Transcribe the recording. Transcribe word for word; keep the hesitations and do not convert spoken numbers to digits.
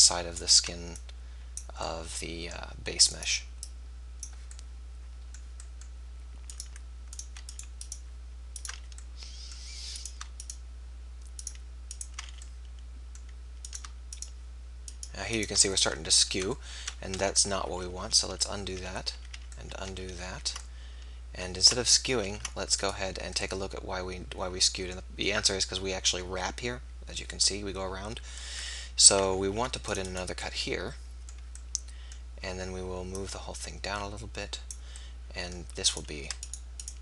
side of the skin of the uh, base mesh. Now here you can see we're starting to skew, and that's not what we want, so let's undo that and undo that. And instead of skewing, let's go ahead and take a look at why we why we skewed. And the answer is because we actually wrap here. As you can see, we go around. So we want to put in another cut here, and then we will move the whole thing down a little bit, and this will be